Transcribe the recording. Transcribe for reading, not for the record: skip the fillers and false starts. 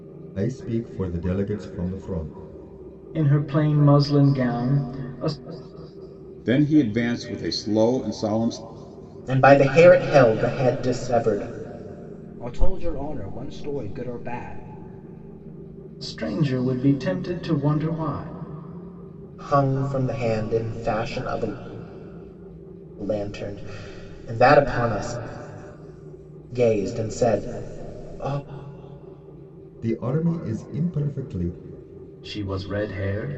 I speak for the delegates from the front. In her plain muslin gown. Then he advanced with a slow and solemn and by the hair it held, the head dissevered. I'll tell your honor one story, good or bad. Stranger would be tempted to wonder why. Hung from the hand in fashion of a lantern, and that upon us gazed and said, "Oh." The army is imperfectly. She was red-haired.